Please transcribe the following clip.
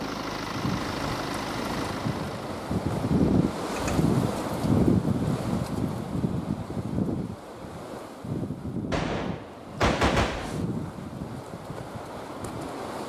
(no speech)